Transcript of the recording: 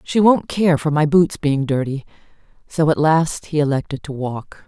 She won't care for my boots being dirty. So at last he elected to walk.